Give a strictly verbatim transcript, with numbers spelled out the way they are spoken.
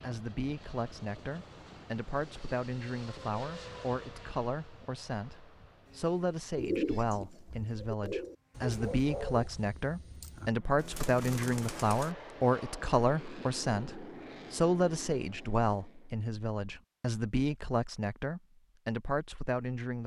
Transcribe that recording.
As the bee collects nectar and departs without injuring the flower, or its color or scent, so let a sage dwell in his village. As the bee collects nectar and departs without injuring the flower, or its color or scent, so let a sage dwell in his village. As the bee collects nectar and departs without injuring the